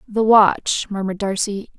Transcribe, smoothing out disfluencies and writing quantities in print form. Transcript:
"The watch," murmured Darcy.